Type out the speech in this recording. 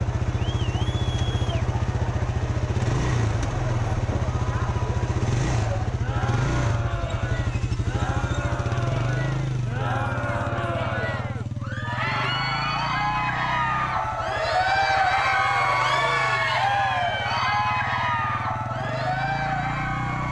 (no speech)